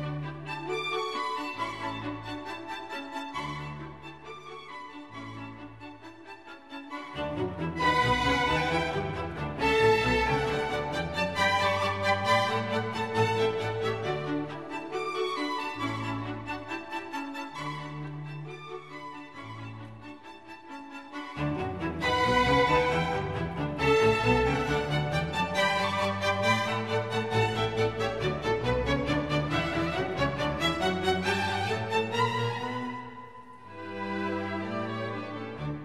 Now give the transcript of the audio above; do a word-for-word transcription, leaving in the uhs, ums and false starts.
(no speech)